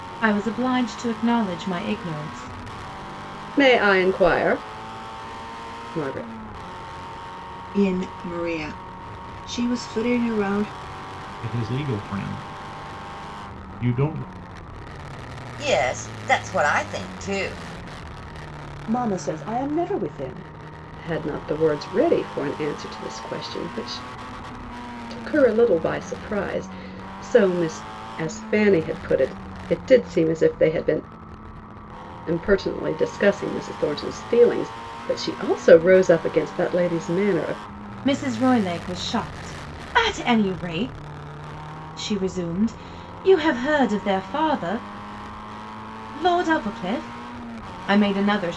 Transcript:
I was obliged to acknowledge my ignorance. May I inquire? Margaret. In Maria. She was footing around. With his legal friend. You don't... Yes, that's what I think, too. Mama says I am never with him. Had not the words ready for an answer to this question, which took her a little by surprise. So as Fanny had put it, it did seem as if they had been impertinently discussing Mrs. Thornton's feelings, but she also rose up against that lady's manner of... Mrs. Roylake was shocked. At any rate, she resumed, you have heard of their father, Lord Uppercliff? I made another